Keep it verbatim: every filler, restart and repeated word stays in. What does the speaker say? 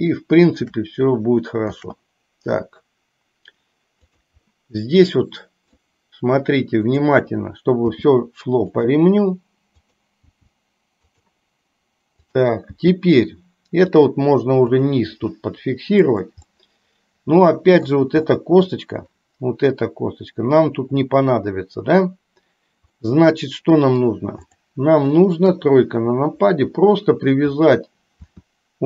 И в принципе все будет хорошо. Так. Здесь вот смотрите внимательно, чтобы все шло по ремню. Так, теперь это вот можно уже низ тут подфиксировать. Ну, опять же, вот эта косточка, вот эта косточка нам тут не понадобится, да? Значит, что нам нужно? Нам нужно тройка на нападе просто привязать